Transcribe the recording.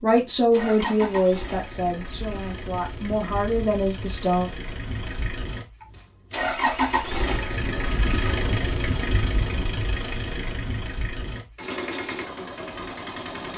Right so heard he a voice that said, Sir Launcelot, more harder than is the stone.